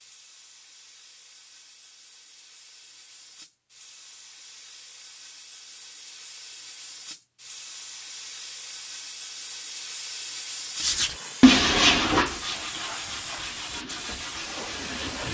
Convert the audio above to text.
(no speech)